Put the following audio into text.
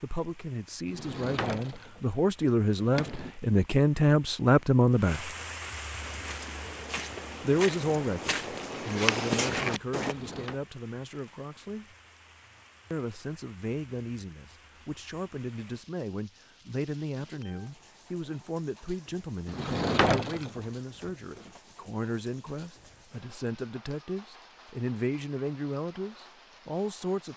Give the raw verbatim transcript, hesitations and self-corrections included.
The publican had seized his right hand, the horse dealer his left, and the Cantab slapped him on the back. There was his whole record. And was it enough to encourage him to stand up to the master of Croxley? There was a sense of vague uneasiness, which sharpened into dismay when, late in the afternoon, he was informed that three gentlemen had called and were waiting for him in the surgery. A coroner's inquest, a descent of detectives, an invasion of angry relatives, all sorts of